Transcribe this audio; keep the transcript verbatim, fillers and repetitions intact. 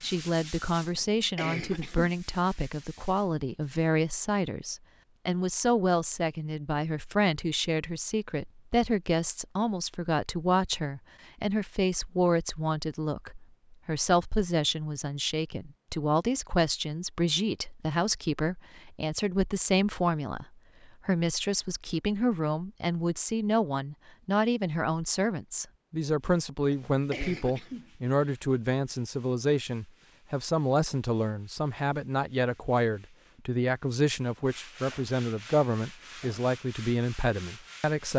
She led the conversation on to the burning topic of the quality of various ciders, and was so well seconded by her friend who shared her secret, that her guests almost forgot to watch her, and her face wore its wonted look. Her self-possession was unshaken. To all these questions Brigitte, the housekeeper, answered with the same formula. Her mistress was keeping her room, and would see no one, not even her own servants. These are principally when the people, in order to advance in civilization, have some lesson to learn, some habit not yet acquired, to the acquisition of which representative government is likely to be an impediment, et cetera.